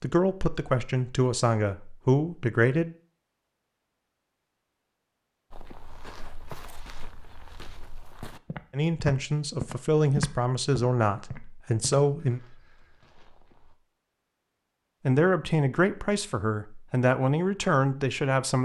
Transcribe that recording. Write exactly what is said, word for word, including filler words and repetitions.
The girl put the question to Osanga, who degraded? Any intentions of fulfilling his promises or not, and so in and there obtain a great price for her, and that when he returned they should have some